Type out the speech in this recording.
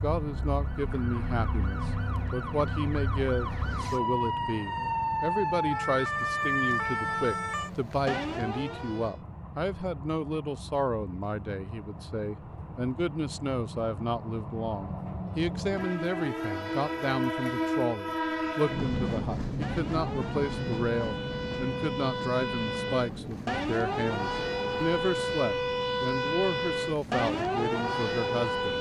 God has not given me happiness, but what he may give, so will it be. Everybody tries to sting you to the quick, to bite and eat you up. I have had no little sorrow in my day, he would say, and goodness knows I have not lived long. He examined everything, got down from the trolley, looked into the hut. He could not replace the rail, and could not drive in the spikes with his bare hands. Never slept, and wore herself out waiting for her husband.